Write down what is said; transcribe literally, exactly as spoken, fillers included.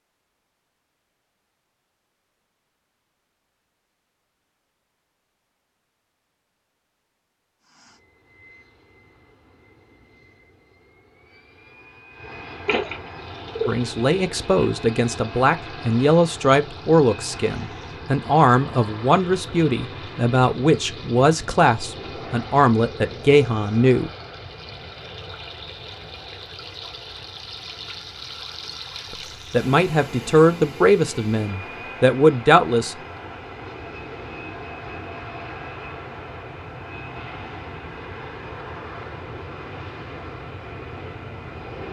Lay exposed against a black and yellow striped Orluk skin, an arm of wondrous beauty about which was clasped an armlet that Gehan knew. That might have deterred the bravest of men, that would doubtless